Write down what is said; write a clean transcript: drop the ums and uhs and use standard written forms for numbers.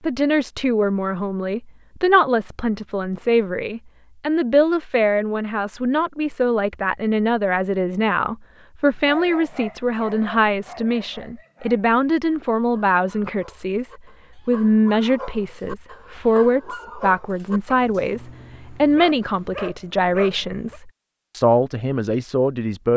The dinners too were more homely, though not less plentiful and savoury, and the bill of fare in one house would not be so like that in another as it is now, for family receipts were held in high estimation. It abounded in formal bows and courtesies, with measured paces, forwards, backwards, and sideways, and many complicated gyrations. Sol to him as Esau did his bird